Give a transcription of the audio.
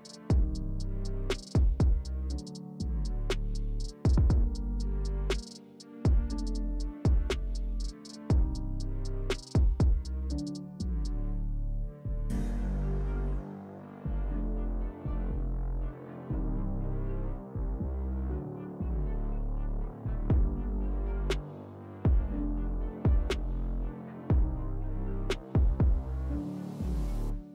(no speech)